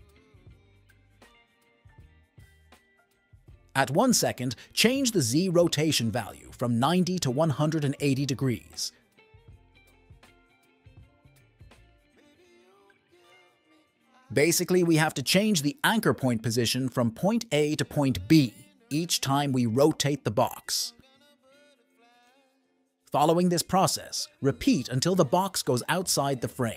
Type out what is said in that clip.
At 1 second, change the Z rotation value from 90 to 180 degrees. Basically, we have to change the anchor point position from point A to point B each time we rotate the box. Following this process, repeat until the box goes outside the frame.